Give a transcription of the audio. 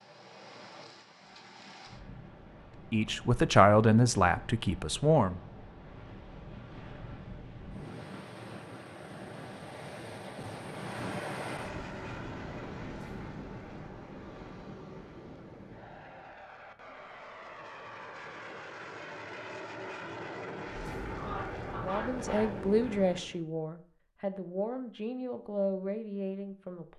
each with a child in his lap to keep us warm. Robin's egg blue dress she wore had the warm, genial glow radiating from the